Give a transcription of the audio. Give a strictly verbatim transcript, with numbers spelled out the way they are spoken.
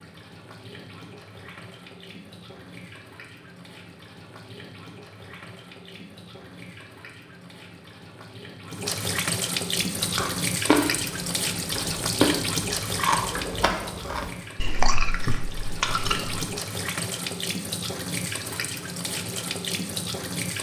(no speech)